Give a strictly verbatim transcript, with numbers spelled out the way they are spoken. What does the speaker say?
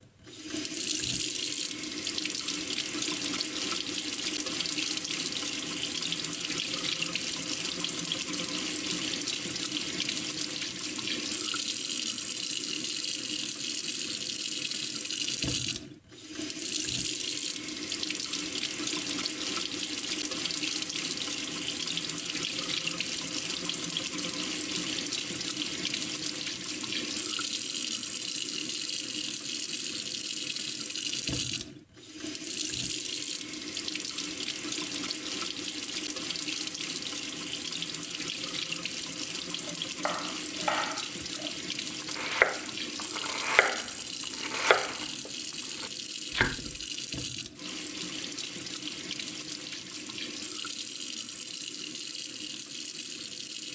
(no speech)